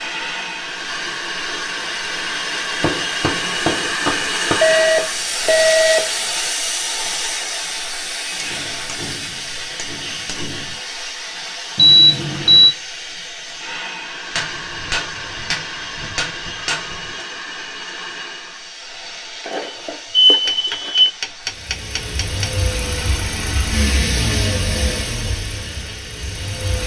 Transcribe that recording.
(no speech)